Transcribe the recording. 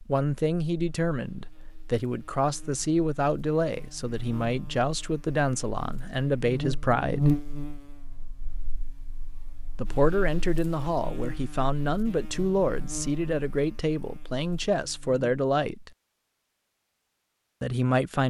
One thing he determined, that he would cross the sea without delay, so that he might joust with the dansellon, and abate his pride. The porter entered in the hall, where he found none but 2 lords seated at a great table, playing chess for their delight. That he might find